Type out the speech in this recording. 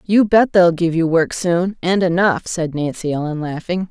"You bet they'll give you work soon, and enough," said Nancy Ellen, laughing.